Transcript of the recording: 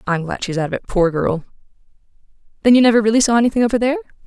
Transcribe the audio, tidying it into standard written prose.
I'm glad she's out of it, poor girl. Then you never really saw anything over there?